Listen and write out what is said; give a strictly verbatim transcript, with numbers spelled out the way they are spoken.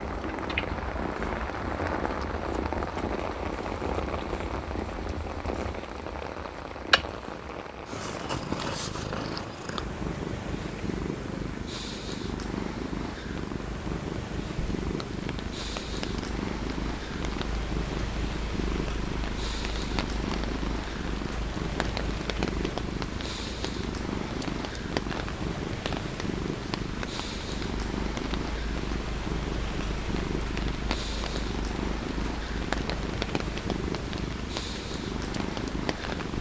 (no speech)